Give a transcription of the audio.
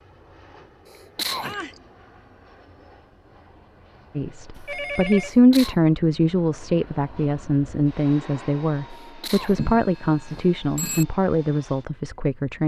But he soon returned to his usual state of acquiescence in things as they were, which was partly constitutional and partly the result of his Quaker training.